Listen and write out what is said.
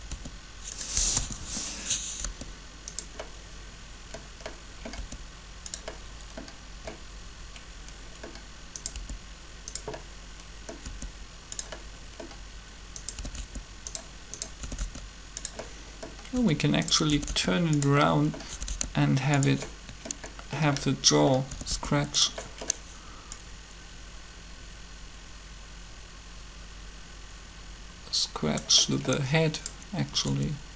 And we can actually turn it around and have the jaw scratch. Scratch the head actually.